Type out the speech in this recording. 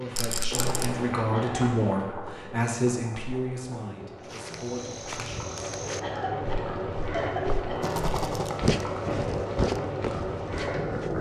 affection and regard to mortal, as his imperious mind is full of